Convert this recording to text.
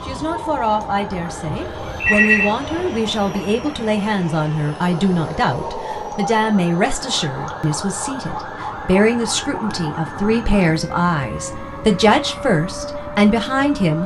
She's not far off, I dare say. When we want her, we shall be able to lay hands on her, I do not doubt. Madame may rest assured. Miss was seated, bearing the scrutiny of 3 pairs of eyes, the judge first, and behind him